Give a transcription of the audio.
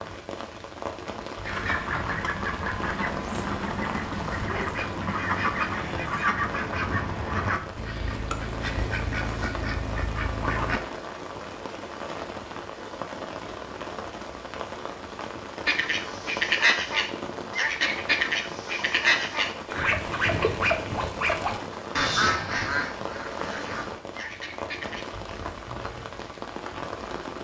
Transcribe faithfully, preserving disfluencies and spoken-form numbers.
(no speech)